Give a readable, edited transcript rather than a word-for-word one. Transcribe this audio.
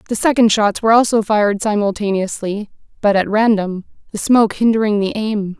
The second shots were also fired simultaneously, but at random, the smoke hindering the aim.